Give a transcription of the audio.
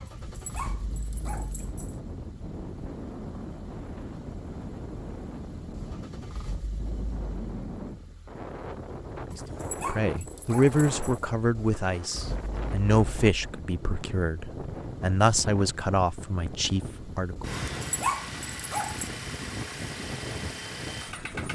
Prey. The rivers were covered with ice, and no fish could be procured, and thus I was cut off from my chief article.